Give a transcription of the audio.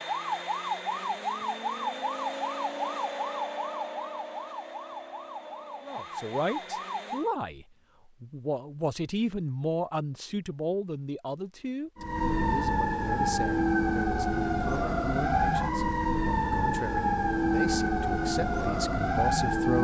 That's right. Why? Was it even more unsuitable than the other two? It is but fair to say there was neither comment nor impatience. On the contrary, they seemed to accept these convulsive throes